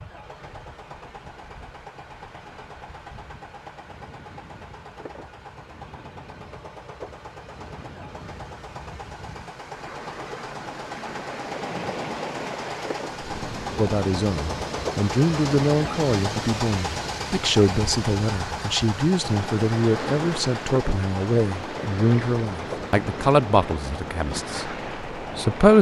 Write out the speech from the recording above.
Without his own, and dreamed of the melancholia to be born. Dick showed Bessie the letter, and she abused him for that he had ever sent Torpenhow away and ruined her life. Like the colored bottles at the chemist's. Suppose